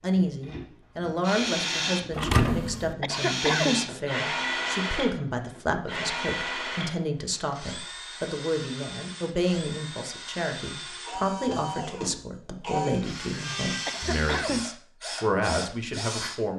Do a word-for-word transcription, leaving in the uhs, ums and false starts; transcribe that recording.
uneasy and alarmed lest her husband should be mixed up in some dangerous affair, she pulled him by the flap of his coat, intending to stop him, but the worthy man, obeying the impulse of charity, promptly offered to escort the poor lady to her home. Mary, whereas we should have a formal